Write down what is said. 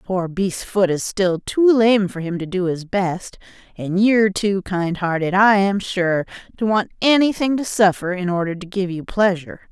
Poor beast's foot is still too lame for him to do his best, and you're too kind-hearted, I am sure, to want anything to suffer in order to give you pleasure.